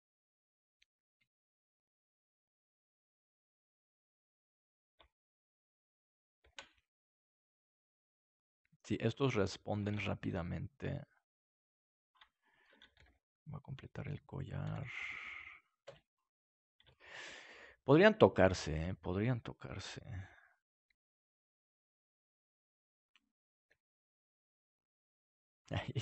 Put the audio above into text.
Si estos responden rápidamente, voy a completar el collar. Podrían tocarse, ¿eh? Podrían tocarse.